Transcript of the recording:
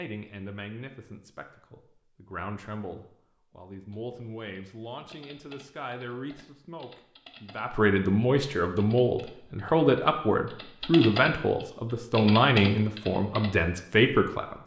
and a magnificent spectacle. The ground trembled, while these molten waves, launching into the sky their wreaths of smoke, evaporated the moisture of the mold and hurled it upward through the vent holes of the stone lining in the form of dense vapor clouds.